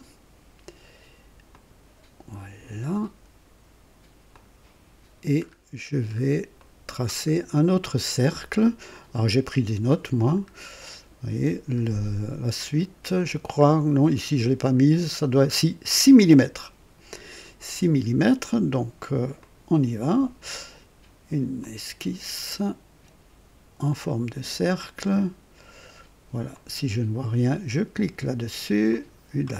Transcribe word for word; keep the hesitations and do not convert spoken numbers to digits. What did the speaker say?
Voilà. Et je vais tracer un autre cercle. Alors j'ai pris des notes, moi. Vous voyez, le, la suite, je crois, non, ici je ne l'ai pas mise, ça doit être si, six millimètres. six millimètres, donc euh, on y va. Une esquisse en forme de cercle. Voilà, si je ne vois rien, je clique là-dessus. Vue de la